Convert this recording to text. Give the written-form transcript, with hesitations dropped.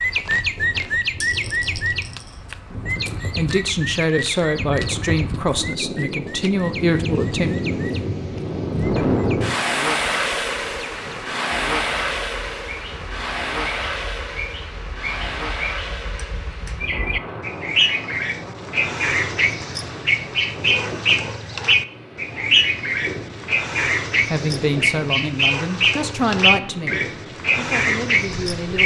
And Dixon showed her sorrow by extreme crossness and a continual irritable attempt having been so long in London. Just try and write to me. I can never give you any little